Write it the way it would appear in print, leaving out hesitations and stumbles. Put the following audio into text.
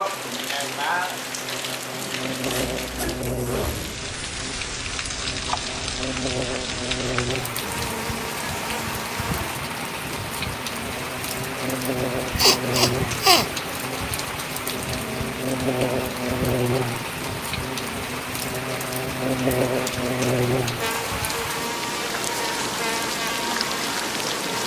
(no speech)